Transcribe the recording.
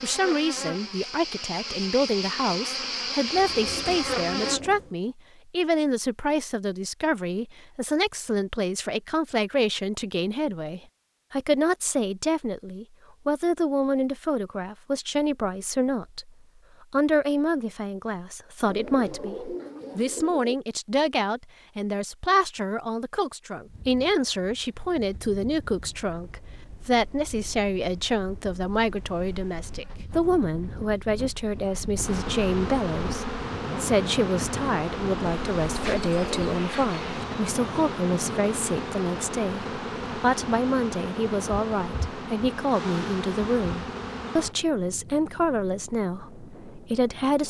For some reason, the architect in building the house had left a space there that struck me, even in the surprise of the discovery, as an excellent place for a conflagration to gain headway. I could not say definitely whether the woman in the photograph was Jenny Bryce or not. Under a magnifying glass, thought it might be. This morning, it's dug out and there's plaster on the cook's trunk. In answer, she pointed to the new cook's trunk, that necessary adjunct of the migratory domestic. The woman, who had registered as Mrs. Jane Bellows, said she was tired and would like to rest for a day or two on the farm. Mr. Hawker was very sick the next day, but by Monday he was all right, and he called me into the room. It was cheerless and colorless now. It had had